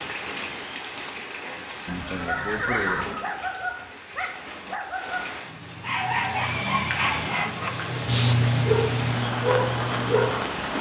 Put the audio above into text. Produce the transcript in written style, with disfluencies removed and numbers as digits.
(no speech)